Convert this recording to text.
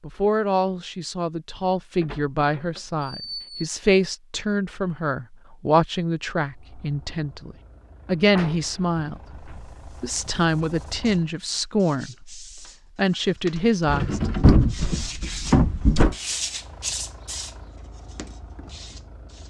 Before it all, she saw the tall figure by her side, his face turned from her, watching the track intently. Again he smiled, this time with a tinge of scorn, and shifted his eyes to